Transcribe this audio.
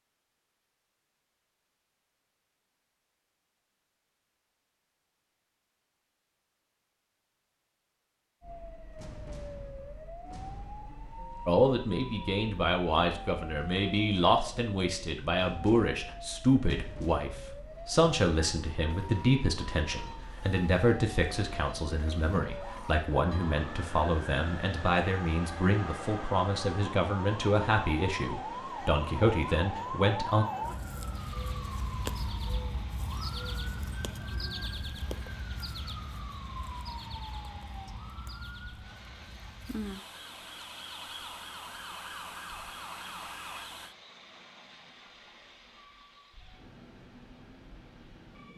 All that may be gained by a wise governor may be lost and wasted by a boorish, stupid wife. Sancho listened to him with the deepest attention, and endeavored to fix his counsels in his memory, like one who meant to follow them and by their means bring the full promise of his government to a happy issue. Don Quixote then went on.